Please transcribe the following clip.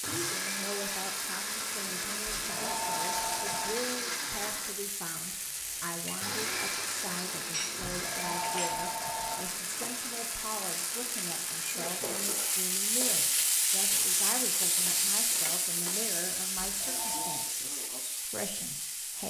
know without practicing inner control, the real path to be found. I wandered up the side of the slow fog river with the sentinel pollards looking at themselves in the streaming mirror, just as I was looking at myself in the mirror of my circumstances. Expression. Hey,